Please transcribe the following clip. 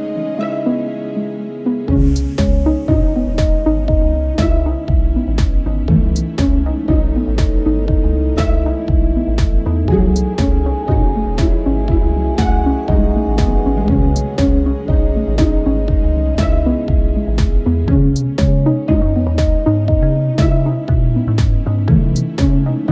(no speech)